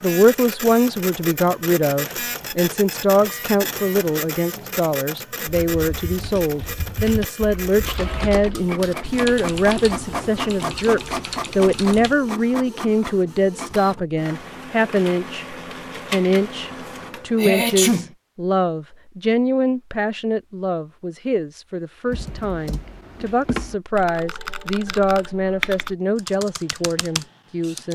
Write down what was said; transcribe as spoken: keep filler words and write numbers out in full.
The worthless ones were to be got rid of, and since dogs count for little against dollars, they were to be sold. Then the sled lurched ahead in what appeared a rapid succession of jerks, though it never really came to a dead stop again. Half an inch, an inch, two inches. Love, genuine, passionate love, was his for the first time. To Buck's surprise, these dogs manifested no jealousy toward him. Hewson